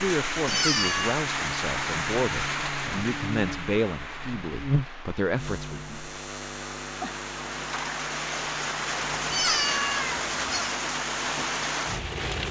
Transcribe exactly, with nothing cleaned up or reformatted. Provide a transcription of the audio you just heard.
Three or four figures roused themselves from boredom and recommenced bailing feebly, but their efforts were...